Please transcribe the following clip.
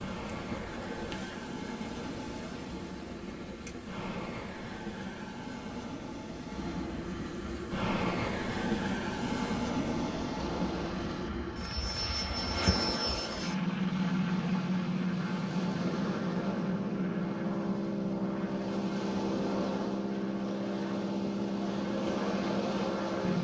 (no speech)